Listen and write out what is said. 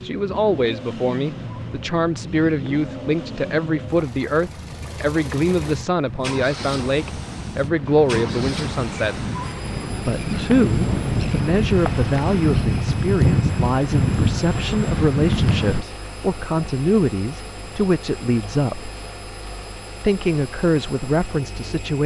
She was always before me, the charmed spirit of youth linked to every foot of the earth, every gleam of the sun upon the icebound lake, every glory of the winter sunset. But, too, the measure of the value of the experience lies in the perception of relationships or continuities to which it leads up. Thinking occurs with reference to situations